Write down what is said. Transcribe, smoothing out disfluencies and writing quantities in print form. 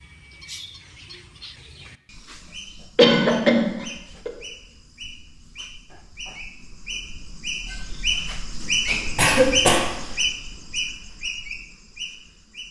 (no speech)